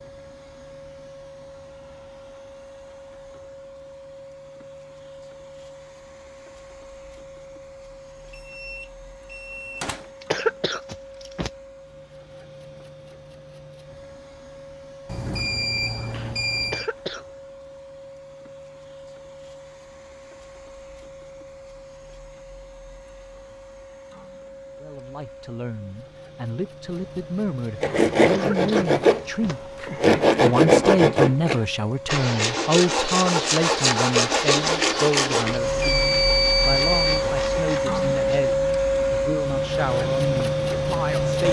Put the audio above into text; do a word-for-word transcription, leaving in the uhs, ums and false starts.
Life to learn, and lip to lip it murmured, "Trink, one stay can never shall return. Old tarnished Leighton when my face gold on earth. By long, by snowdrifts in the head, it will not shower on me. I'll stay